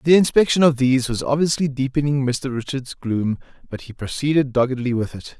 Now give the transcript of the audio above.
The inspection of these was obviously deepening Mr. Richard's gloom, but he proceeded doggedly with it.